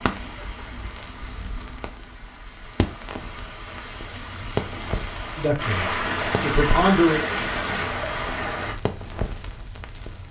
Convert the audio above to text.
That's right. The preponderance